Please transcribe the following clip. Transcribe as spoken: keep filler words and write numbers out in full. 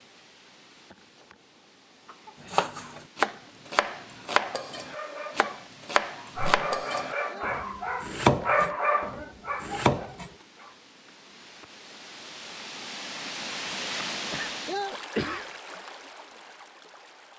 (no speech)